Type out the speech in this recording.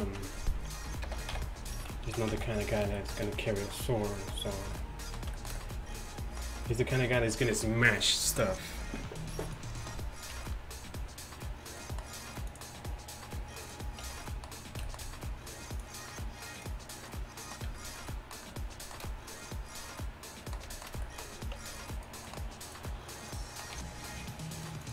He's not the kind of guy that's gonna carry a sword, so he's the kind of guy that's gonna smash stuff.